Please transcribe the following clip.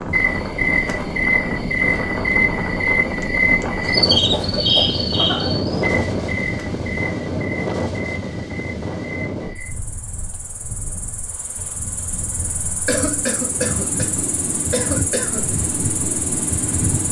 (no speech)